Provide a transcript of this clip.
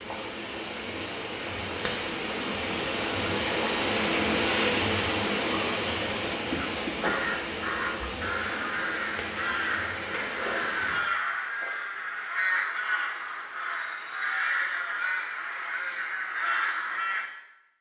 (no speech)